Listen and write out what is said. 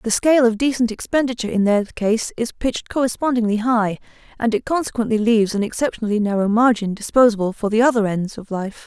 The scale of decent expenditure in their case is pitched correspondingly high, and it consequently leaves an exceptionally narrow margin disposable for the other ends of life.